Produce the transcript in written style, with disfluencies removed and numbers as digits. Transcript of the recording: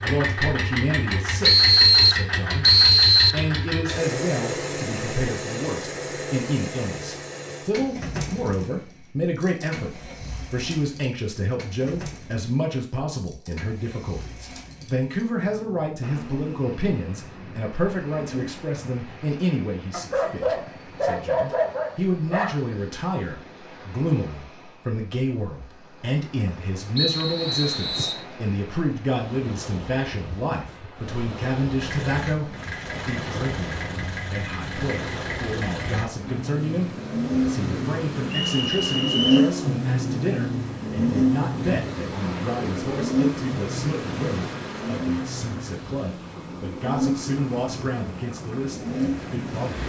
A large part of humanity is sick, said John, and it is as well to be prepared for the worst in any illness. Sybil, moreover, made a great effort, for she was anxious to help Joe as much as possible in her difficulties. Vancouver has a right to his political opinions and a perfect right to express them in any way he sees fit, said John. He would naturally retire gloomily from the gay world and end his miserable existence in the approved Guy Livingston fashion of life between Cavendish tobacco, beef drinking, and high play. When all gossip concerning him, he refrained from eccentricities of dress when asked to dinner, and did not bet that he would ride his horse into the smoking room of the exclusive club. But gossip soon lost ground against the list of good qualities.